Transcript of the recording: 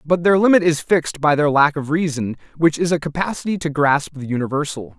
but their limit is fixed by their lack of reason, which is a capacity to grasp the universal.